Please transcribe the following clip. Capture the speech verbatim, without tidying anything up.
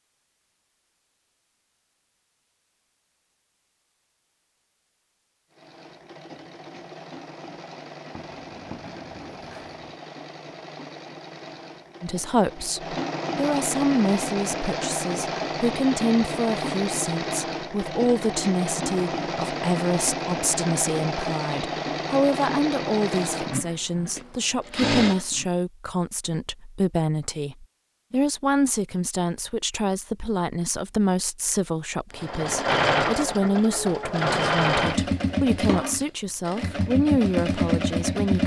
and his hopes. There are some merciless purchasers who contend for a few cents with all the tenacity of avarice, obstinacy and pride. However, under all these vexations, the shopkeeper must show constant urbanity. There is one circumstance which tries the politeness of the most civil shopkeepers. It is when an assortment is wanted. When you cannot suit yourself, renew your apologies when you